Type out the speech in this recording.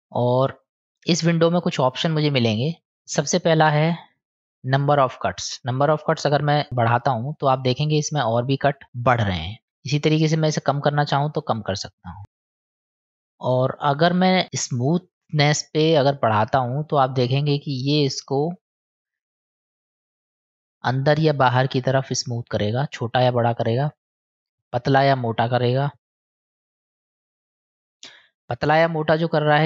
और इस विंडो में कुछ ऑप्शन मुझे मिलेंगे। सबसे पहला है number of cuts. Number of cuts अगर मैं बढ़ाता हूँ तो आप देखेंगे इसमें और भी कट बढ़ रहे हैं। इसी तरीके से मैं इसे कम करना चाहूँ तो कम कर सकता हूँ। और अगर मैं स्मूथनेस पे अगर बढ़ाता हूँ तो आप देखेंगे कि ये इसको अंदर या बाहर की तरफ स्मूथ करेगा, छोटा या बड़ा करेगा, पतला या मोटा करेगा। पतला या मोटा जो कर रहा है